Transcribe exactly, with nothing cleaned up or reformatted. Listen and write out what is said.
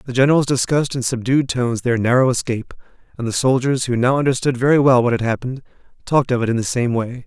The generals discussed in subdued tones their narrow escape, and the soldiers, who now understood very well what had happened, talked of it in the same way.